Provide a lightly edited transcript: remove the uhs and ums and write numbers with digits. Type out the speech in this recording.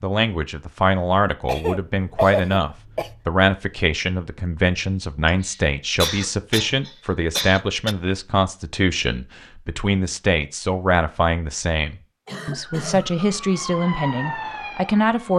The language of the final article would have been quite enough. The ratification of the conventions of 9 states shall be sufficient for the establishment of this Constitution between the states so ratifying the same. With such a history still impending, I cannot afford